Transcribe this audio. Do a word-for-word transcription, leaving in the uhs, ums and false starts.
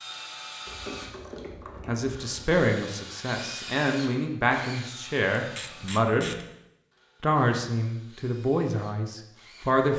As if despairing of success, and, leaning back in his chair, muttered, "Stars seem, to the boy's eyes, farther